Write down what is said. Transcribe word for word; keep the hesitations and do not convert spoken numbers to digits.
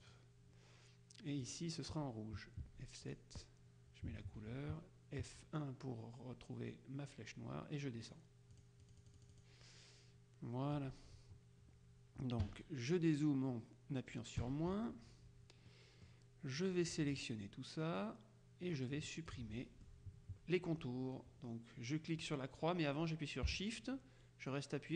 Et ici, ce sera en rouge. F sept, je mets la couleur. F un pour retrouver ma flèche noire et je descends. Voilà. Donc, je dézoome en appuyant sur moins. Je vais sélectionner tout ça et je vais supprimer les contours. Donc, je clique sur la croix, mais avant, j'appuie sur Shift. Je reste appuyé.